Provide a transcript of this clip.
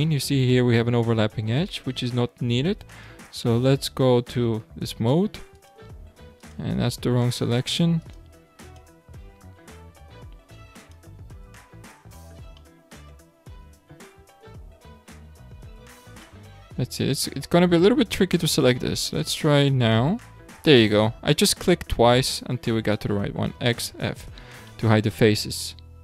You see here we have an overlapping edge, which is not needed. So let's go to this mode. And that's the wrong selection. Let's see, it's gonna be a little bit tricky to select this. Let's try it now. There you go. I just clicked twice until we got to the right one. X, F to hide the faces.